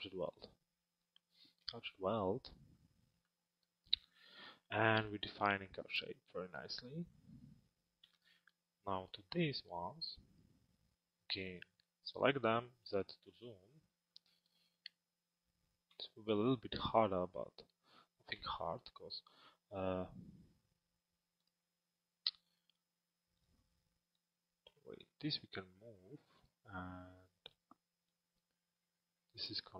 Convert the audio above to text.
world. And we're defining our shape very nicely. Now to these ones, again, select them, Z to zoom. It will be a little bit harder, but nothing hard, because this we can move, and this is